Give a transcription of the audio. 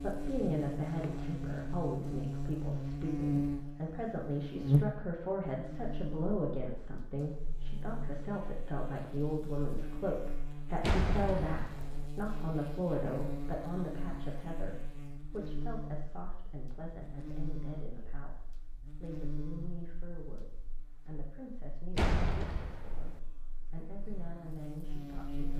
But Fenian at the head chamber always makes people stupid, and presently she struck her forehead such a blow against something, she thought herself it felt like the old woman's cloak, that she fell back, not on the floor though, but on the patch of heather, which felt as soft and pleasant as any bed in the palace, made of gloomy fir wood, and the princess knew what this was, and every now and then she thought she